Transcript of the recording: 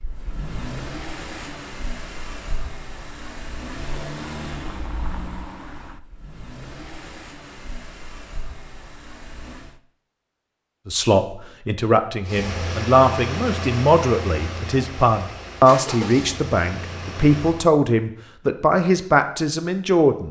Slop, interrupting him and laughing most immoderately at his pun. Last he reached the bank, the people told him that by his baptism in Jordan